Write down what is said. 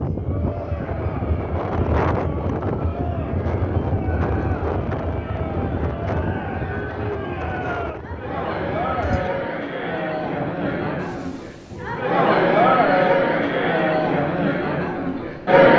(no speech)